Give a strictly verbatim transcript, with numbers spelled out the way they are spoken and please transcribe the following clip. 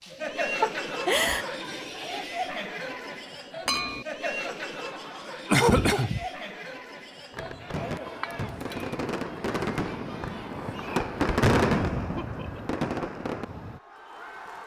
(no speech)